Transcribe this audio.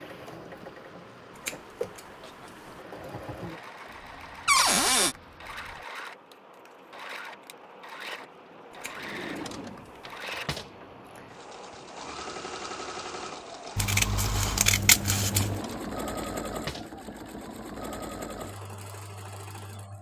(no speech)